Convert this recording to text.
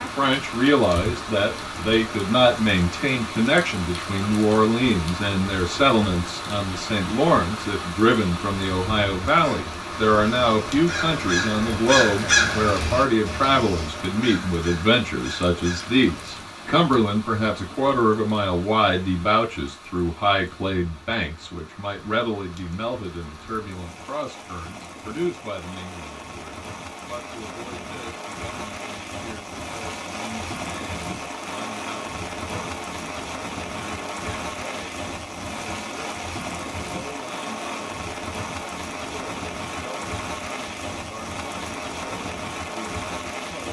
The French realized that they could not maintain connection between New Orleans and their settlements on the St. Lawrence if driven from the Ohio Valley. There are now few countries on the globe where a party of travelers could meet with adventures such as these. Cumberland, perhaps a quarter of a mile wide, debouches through high clayed banks which might readily be melted in the turbulent cross currents produced by the mingling of water. But to avoid this, the government